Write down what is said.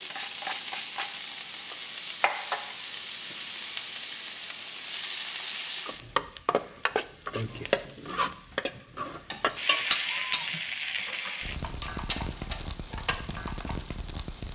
Thank you.